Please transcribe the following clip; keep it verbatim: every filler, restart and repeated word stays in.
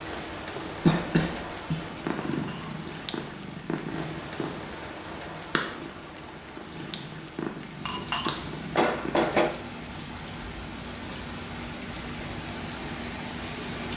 (no speech)